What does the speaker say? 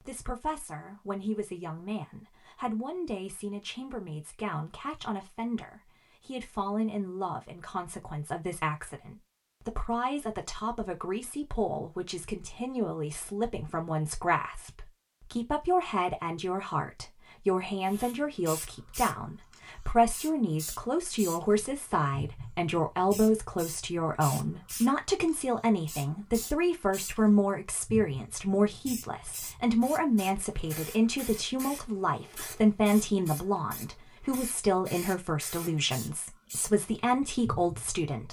This professor, when he was a young man, had one day seen a chambermaid's gown catch on a fender. He had fallen in love in consequence of this accident. The prize at the top of a greasy pole which is continually slipping from one's grasp. Keep up your head and your heart. Your hands and your heels keep down. Press your knees close to your horse's side and your elbows close to your own. Not to conceal anything, the 3 first were more experienced, more heedless, and more emancipated into the tumult of life than Fantine the blonde, who was still in her first illusions. This was the antique old student,